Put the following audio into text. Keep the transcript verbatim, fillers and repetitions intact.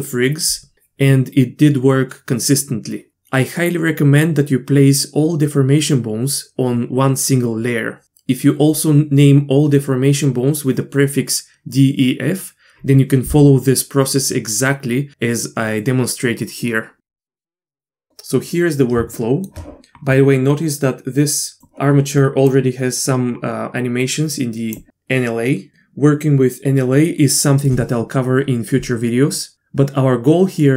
of rigs, and it did work consistently. I highly recommend that you place all deformation bones on one single layer. If you also name all deformation bones with the prefix D E F, then you can follow this process exactly as I demonstrated here. So here's the workflow. By the way, notice that this armature already has some uh, animations in the N L A. Working with N L A is something that I'll cover in future videos, but our goal here